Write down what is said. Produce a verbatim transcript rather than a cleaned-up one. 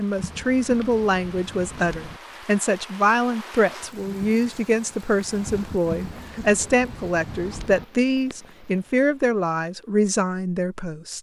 and most treasonable language was uttered, and such violent threats were used against the persons employed as stamp collectors that these, in fear of their lives, resigned their posts.